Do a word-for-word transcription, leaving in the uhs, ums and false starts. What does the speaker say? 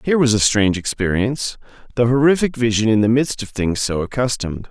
Here was a strange experience, the horrific vision in the midst of things so accustomed.